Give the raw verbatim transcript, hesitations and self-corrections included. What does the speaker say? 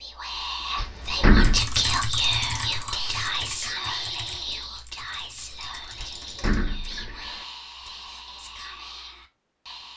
Beware, they want to kill you. You will die slowly. You will die slowly. Beware, death is coming.